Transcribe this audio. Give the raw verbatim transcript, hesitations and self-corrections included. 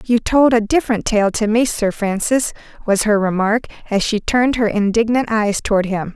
"You told a different tale to me, Sir Francis," was her remark, as she turned her indignant eyes toward him.